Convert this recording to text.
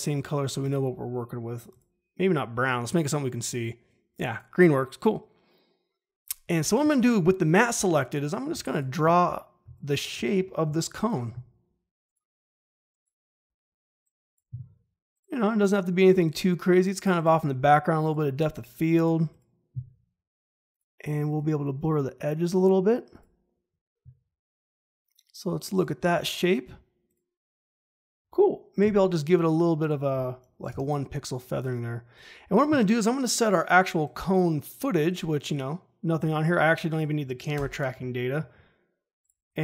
same color so we know what we're working with. Maybe not brown. Let's make it something we can see. Yeah, green works. Cool. And so what I'm going to do with the matte selected is I'm just going to draw the shape of this cone. You know, it doesn't have to be anything too crazy. It's kind of off in the background, a little bit of depth of field. And we'll be able to blur the edges a little bit. So let's look at that shape. Cool. Maybe I'll just give it a little bit of a, like a 1 pixel feathering there. And what I'm going to do is I'm going to set our actual cone footage, which, you know, nothing on here. I actually don't even need the camera tracking data.